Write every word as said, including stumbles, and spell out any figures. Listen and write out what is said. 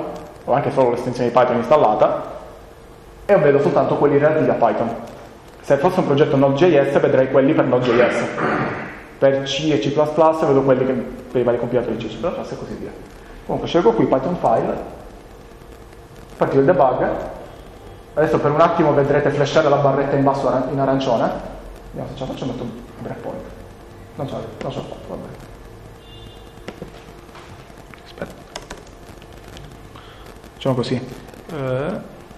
ho anche solo l'estensione di Python installata e vedo soltanto quelli relativi a Python. Se fosse un progetto Node.js vedrei quelli per Node.js, per C e C plus plus vedo quelli che, per i vari compilatori C, C plus plus e così via. Comunque scelgo qui Python file, partito il debug, adesso per un attimo vedrete flashare la barretta in basso in arancione, vediamo se ce la faccio, metto un breakpoint, non ce l'ho fatto, va bene. Aspetta, facciamo così, eh,